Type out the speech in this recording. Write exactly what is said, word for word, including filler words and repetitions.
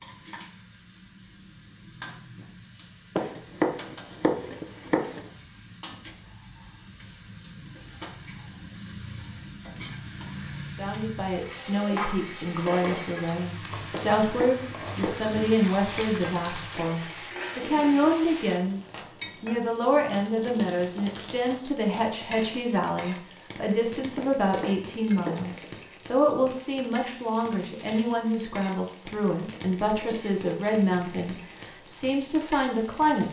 Bounded by its snowy peaks and glorious array, southward, Yosemite and westward the vast forest. The cañon begins near the lower end of the meadows and extends to the Hetch Hetchy Valley, a distance of about eighteen miles. Though it will seem much longer to anyone who scrambles through it and buttresses of Red Mountain seems to find the climate